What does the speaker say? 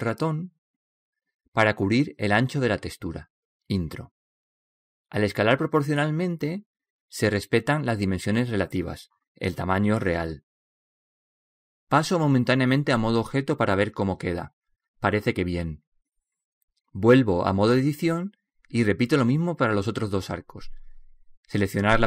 ratón para cubrir el ancho de la textura. Intro. Al escalar proporcionalmente, se respetan las dimensiones relativas, el tamaño real. Paso momentáneamente a modo objeto para ver cómo queda. Parece que bien. Vuelvo a modo edición y repito lo mismo para los otros dos arcos. Seleccionar la